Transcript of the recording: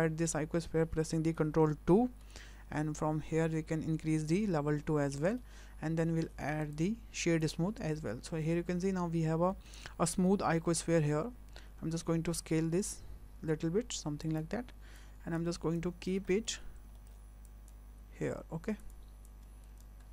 at this IQ Sphere pressing the Ctrl 2, and from here we can increase the level 2 as well, and then we'll add the shade smooth as well. So here you can see now we have a smooth IQ Sphere here. I'm just going to scale this little bit, something like that, and I'm just going to keep it here. Okay,